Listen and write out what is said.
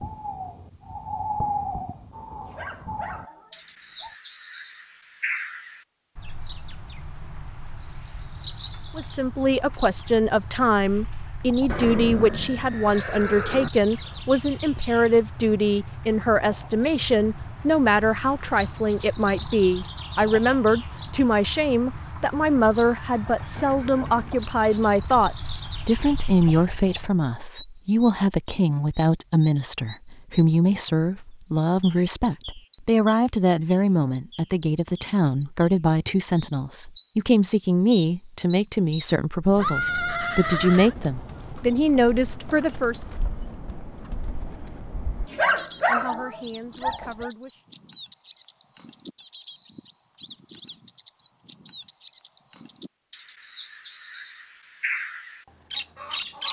Was simply a question of time. Any duty which she had once undertaken was an imperative duty in her estimation, no matter how trifling it might be. I remembered, to my shame, that my mother had but seldom occupied my thoughts. Different in your fate from us, you will have a king without a minister, whom you may serve, love, and respect. They arrived that very moment at the gate of the town, guarded by 2 sentinels. You came seeking me to make to me certain proposals, but did you make them? Then he noticed for the first and how her hands were covered with...